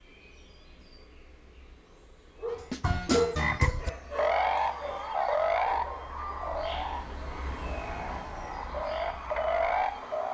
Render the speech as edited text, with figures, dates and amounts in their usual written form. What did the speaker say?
(no speech)